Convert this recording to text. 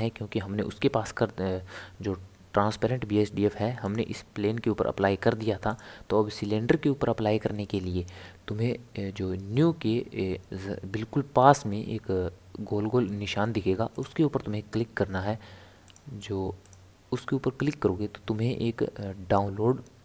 है क्योंकि हमने उसके पास जो ट्रांसपेरेंट BSDF है हमने इस प्लेन के ऊपर अप्लाई कर दिया था। तो अब सिलेंडर के ऊपर अप्लाई करने के लिए तुम्हें जो न्यू के बिल्कुल पास में एक गोल गोल निशान दिखेगा, उसके ऊपर तुम्हें क्लिक करना है। जो उसके ऊपर क्लिक करोगे तो तुम्हें एक डाउनलोड